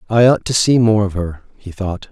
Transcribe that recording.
I ought to see more of her, he thought.